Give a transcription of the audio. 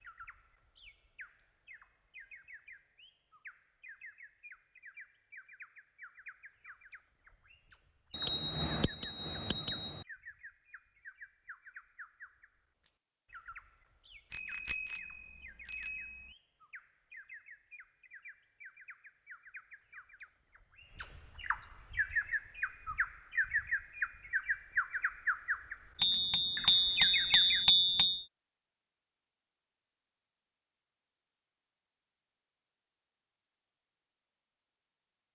(no speech)